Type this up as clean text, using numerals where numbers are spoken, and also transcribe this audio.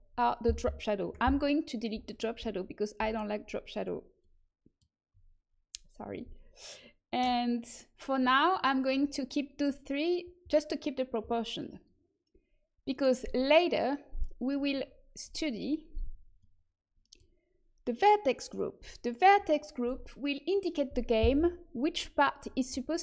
are the drop shadow. I'm going to delete the drop shadow because I don't like drop shadow. Sorry. And for now, I'm going to keep the 3 just to keep the proportion. Because later, we will study the vertex group. The vertex group will indicate the game which part is supposed